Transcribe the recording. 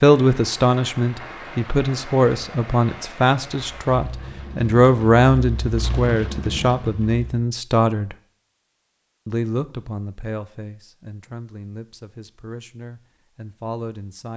Filled with astonishment, he put his horse upon its fastest trot and drove round into the square to the shop of Nathan Stoddard. They looked upon the pale face and trembling lips of his parishioner and followed in silence.